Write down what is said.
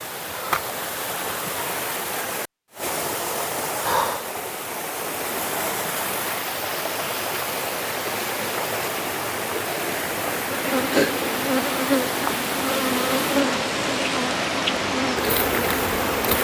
(no speech)